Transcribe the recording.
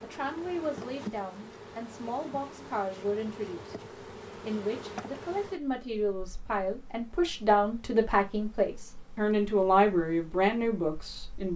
A tramway was laid down and small boxcars were introduced, in which the collected material was piled and pushed down to the packing place. Turned into a library of brand new books in